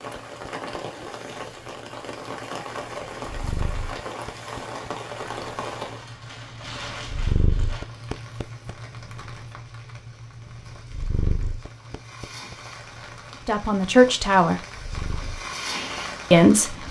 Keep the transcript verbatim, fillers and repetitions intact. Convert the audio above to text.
Up on the church tower.